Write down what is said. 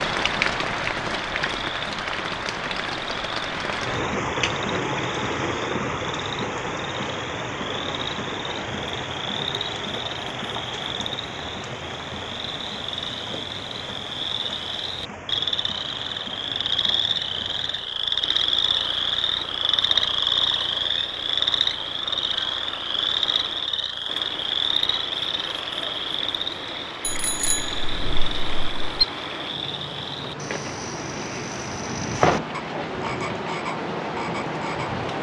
(no speech)